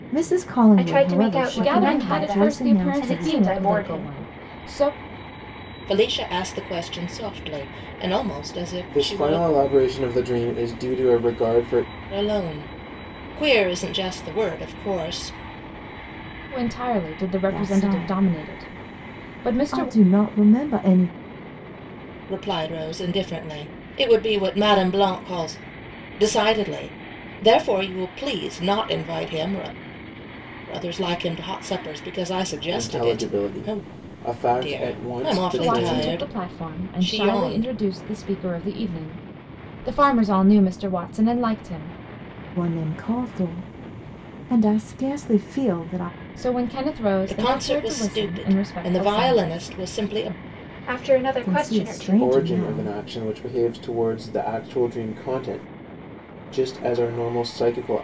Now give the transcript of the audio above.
Mrs. Collingwood, I tried to make out Gavin had at first the appearance as it seemed I bored him. So Felicia asked the question softly, and almost as if this final elaboration of the dream is due to a regard for alone. Queer isn't just the word, of course. Entirely did the representative dominate it. But I do not remember any, replied Rose indifferently. It would be what Madame Blanc calls decidedly. Therefore you will please not invite him or others like him to hot suppers because I suggested it. Oh, a fact dear. At once. I'm awfully tired. Took the platform and shyly introduced the speaker of the evening. The farmers all knew Mr. Watson and liked him. One named Cawthorne, and I scarcely feel that I... So when Kenneth rose, the concert was stupid, and the violinist was simply a... After another question or two. Origin of an action which behaves towards the actual dream content, just as our normal psychical